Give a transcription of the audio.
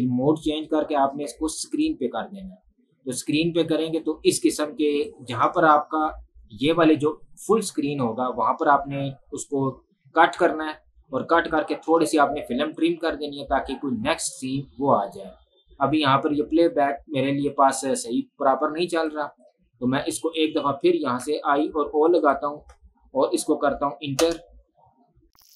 Mode change करके आपने इसको स्क्रीन पे कर देना है। तो स्क्रीन पे करेंगे तो इस किस्म के जहाँ पर आपका ये वाले जो फुल स्क्रीन होगा वहाँ पर आपने उसको कट करना है और कट करके थोड़ी सी आपने फिल्म ट्रिम कर देनी है ताकि कोई नेक्स्ट सीन वो आ जाए। अभी यहाँ पर ये प्लेबैक मेरे लिए पास सही प्रॉपर नहीं चल रहा, तो मैं इसको एक दफ़ा फिर यहाँ से आई और ओ लगाता हूँ और इसको करता हूँ इंटर।